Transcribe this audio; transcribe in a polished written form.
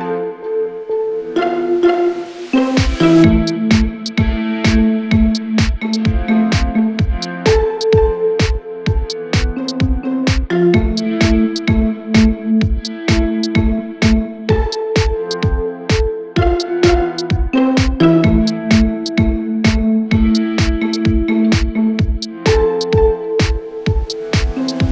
(no speech)